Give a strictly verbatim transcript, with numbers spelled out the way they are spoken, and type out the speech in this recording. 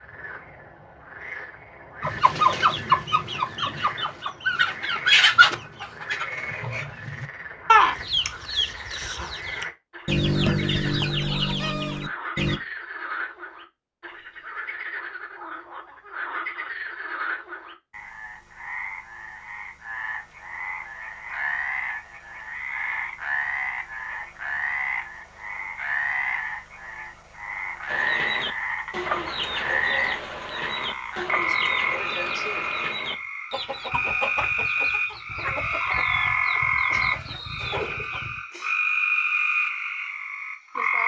Miss